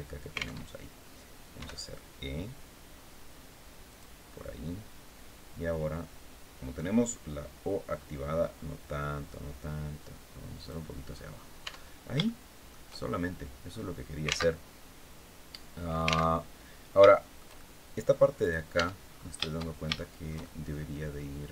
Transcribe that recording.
que tenemos ahí. Vamos a hacer E por ahí. Y ahora, como tenemos la O activada, no tanto, vamos a hacer un poquito hacia abajo. Ahí, solamente, eso es lo que quería hacer. Ahora, esta parte de acá, me estoy dando cuenta que debería de ir